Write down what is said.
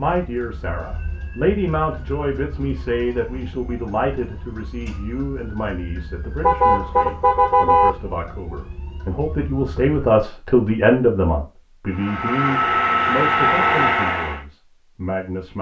My dear Sarah, Lady Mountjoy bids me say that we shall be delighted to receive you and my niece at the British Ministry on the 1st of October, and hope that you will stay with us till the end of the month. Believe me, most affectionately yours, Magnus